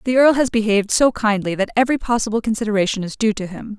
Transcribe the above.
The Earl has behaved so kindly that every possible consideration is due to him.